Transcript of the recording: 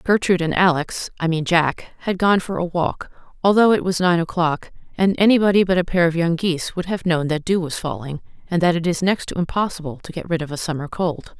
Gertrude and Jack, had gone for a walk, although it was 9 o'clock, and anybody but a pair of young geese would have known that dew was falling, and that it is next to impossible to get rid of a summer cold.